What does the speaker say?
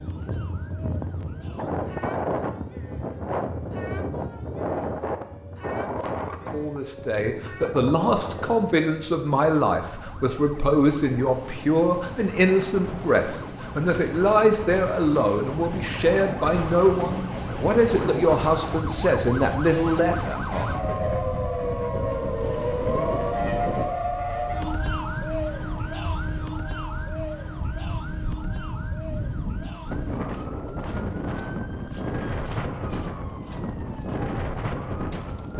Recall this day that the last confidence of my life was reposed in your pure and innocent breast, and that it lies there alone and will be shared by no one." "What is it that your husband says in that little letter?" asked the king.